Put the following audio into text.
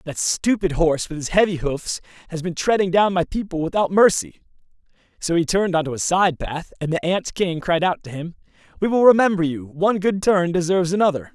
That stupid horse with his heavy hoofs has been treading down my people without mercy." So he turned onto a side path, and the Ant King cried out to him, "We will remember you. One good turn deserves another."